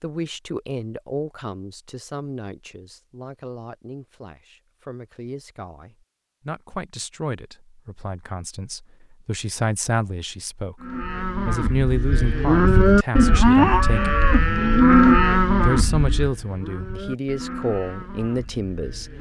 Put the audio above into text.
The wish to end all comes to some natures like a lightning flash from a clear sky. Not quite destroyed it, replied Constance, though she sighed sadly as she spoke, as if nearly losing heart for the task she had undertaken. There is so much ill to undo. Hideous call in the timbers